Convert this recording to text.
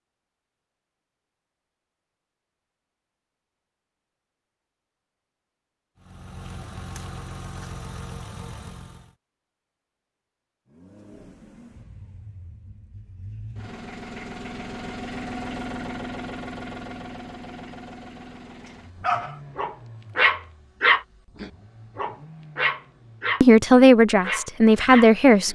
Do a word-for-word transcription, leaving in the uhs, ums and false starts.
Here till they were dressed, and they've had their hair